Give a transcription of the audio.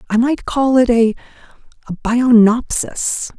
I might call it a bionopsis.